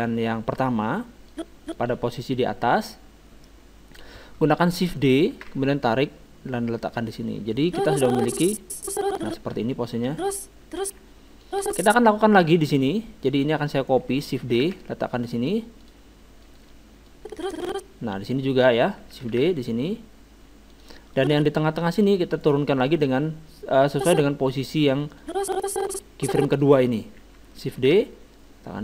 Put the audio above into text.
Dan yang pertama, pada posisi di atas, gunakan Shift D, kemudian tarik dan letakkan di sini. Jadi kita sudah memiliki, nah seperti ini posisinya. Kita akan lakukan lagi di sini. Jadi ini akan saya copy, Shift D, letakkan di sini. Nah di sini juga ya, Shift D di sini. Dan yang di tengah-tengah sini kita turunkan lagi dengan sesuai dengan posisi yang keyframe kedua ini. Shift D.